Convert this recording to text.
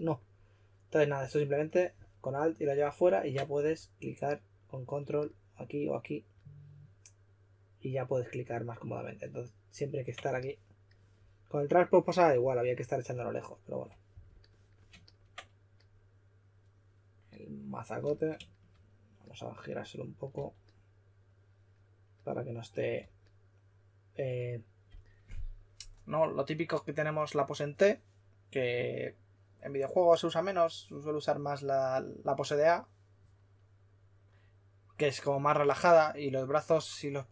No trae nada. Esto simplemente con Alt y lo llevas fuera y ya puedes clicar con Control aquí o aquí y ya puedes clicar más cómodamente. Entonces siempre hay que estar aquí. Con el Transport pasaba igual, había que estar echándolo lejos, pero bueno. El mazacote. Vamos a girárselo un poco para que no esté... no, lo típico que tenemos la pose en T, que en videojuegos se usa menos, se suele usar más la pose de A, que es como más relajada, y los brazos si los